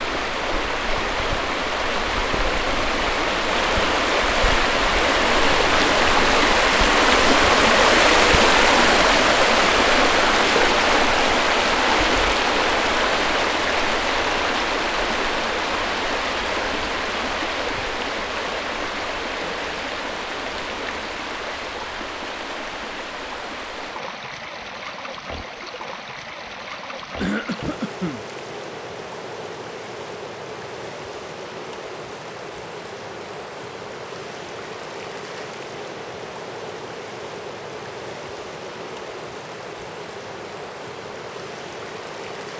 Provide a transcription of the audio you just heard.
(no speech)